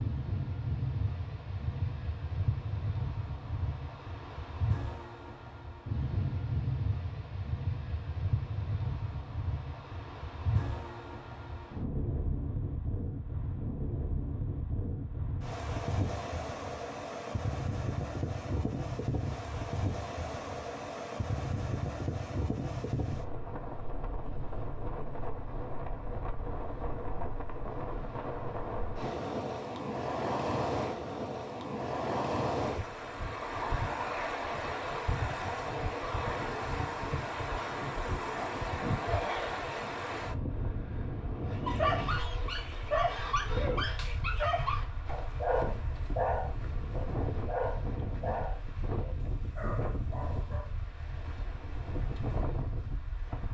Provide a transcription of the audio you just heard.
(no speech)